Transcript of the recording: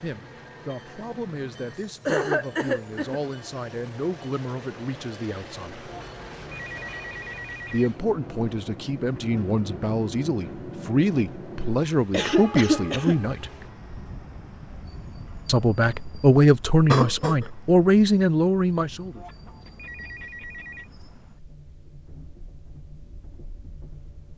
Him. The problem is that this fever of a feeling is all inside and no glimmer of it reaches the outside. The important point is to keep emptying one's bowels easily, freely, pleasurably, copiously every night. Supple back, a way of turning my spine, or raising and lowering my shoulders.